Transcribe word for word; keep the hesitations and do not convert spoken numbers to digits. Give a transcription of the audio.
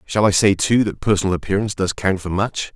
Shall I say too that personal appearance does count for much?